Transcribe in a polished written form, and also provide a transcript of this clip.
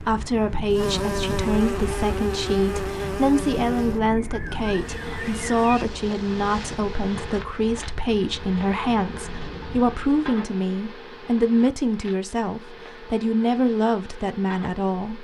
After a page, as she turned the second sheet, Nancy Ellen glanced at Kate and saw that she had not opened the creased page in her hands. "You are proving to me, and admitting to yourself, that you never loved that man at all."